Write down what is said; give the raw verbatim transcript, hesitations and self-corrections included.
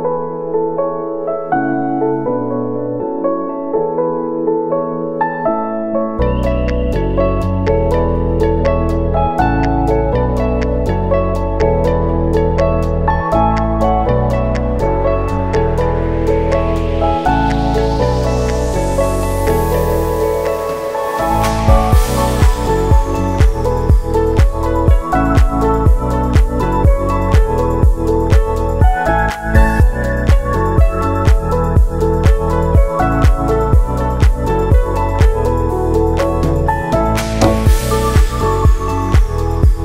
(no speech)